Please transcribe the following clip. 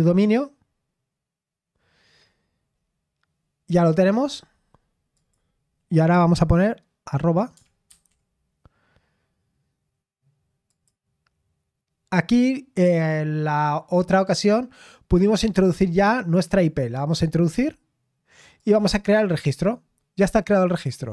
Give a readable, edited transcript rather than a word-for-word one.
dominio. Ya lo tenemos. Y ahora vamos a poner @. Aquí, en la otra ocasión, pudimos introducir ya nuestra IP. La vamos a introducir y vamos a crear el registro. Ya está creado el registro.